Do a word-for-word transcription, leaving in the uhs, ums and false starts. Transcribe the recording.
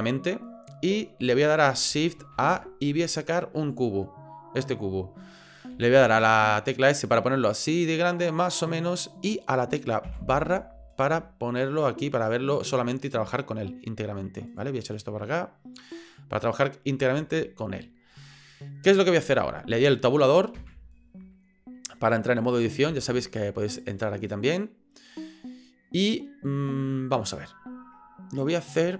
y le voy a dar a Shift A y voy a sacar un cubo. Este cubo. Le voy a dar a la tecla S para ponerlo así de grande, más o menos, y a la tecla barra para ponerlo aquí, para verlo solamente y trabajar con él íntegramente, ¿vale? Voy a echar esto para acá, para trabajar íntegramente con él. ¿Qué es lo que voy a hacer ahora? Le doy al tabulador para entrar en modo edición, ya sabéis que podéis entrar aquí también. Y mmm, vamos a ver. Lo voy a hacer